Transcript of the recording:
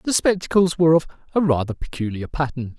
The spectacles were of a rather peculiar pattern,